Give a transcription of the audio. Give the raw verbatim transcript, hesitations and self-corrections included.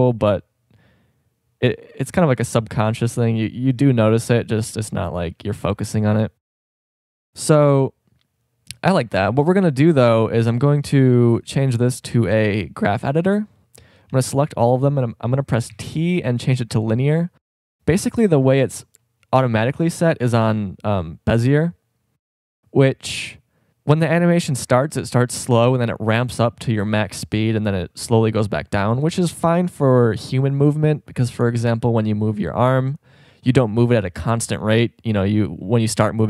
but it it's kind of like a subconscious thing. You you do notice it, just it's not like you're focusing on it. So I like that. What we're going to do though is I'm going to change this to a graph editor. I'm going to select all of them and I'm, I'm going to press T and change it to linear. Basically the way it's automatically set is on um, Bezier, which when the animation starts, it starts slow and then it ramps up to your max speed and then it slowly goes back down, which is fine for human movement because, for example, when you move your arm, you don't move it at a constant rate. You know, you when you start moving